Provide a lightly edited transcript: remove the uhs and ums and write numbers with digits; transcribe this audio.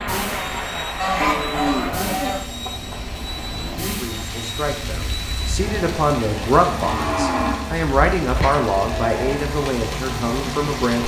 Will strike them. Seated upon the grub box, I am writing up our log by aid of the lantern hung from a branch